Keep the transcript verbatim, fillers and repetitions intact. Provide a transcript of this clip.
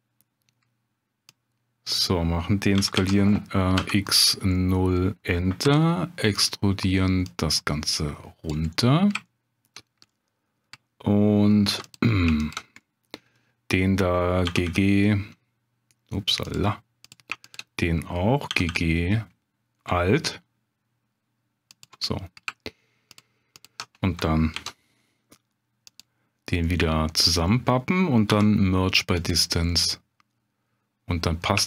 So, machen, deinskalieren, äh, x null, Enter, extrudieren das Ganze runter und äh, den da G G, upsala, den auch G G Alt, so, und dann den wieder zusammenpappen und dann Merge by Distance und dann passt